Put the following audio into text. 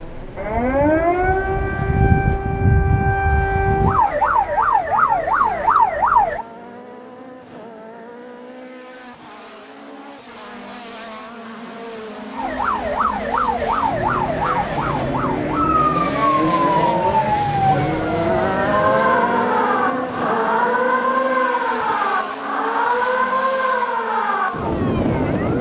(no speech)